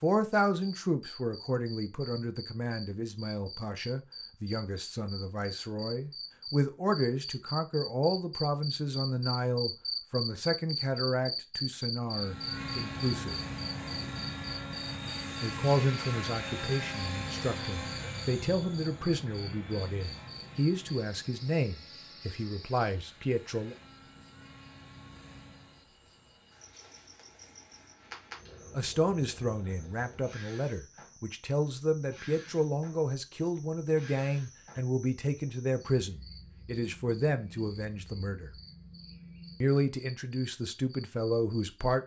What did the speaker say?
4,000 troops were accordingly put under the command of Ismail Pasha, the youngest son of the Viceroy, with orders to conquer all the provinces on the Nile from the Second Cataract to Sennaar inclusive. They called him from his occupation and instruct him. They tell him that a prisoner will be brought in. He is to ask his name. If he replies, Pietro, a stone is thrown in, wrapped up in a letter, which tells them that Pietro Longo has killed one of their gang and will be taken to their prison. It is for them to avenge the murder. Merely to introduce the stupid fellow whose part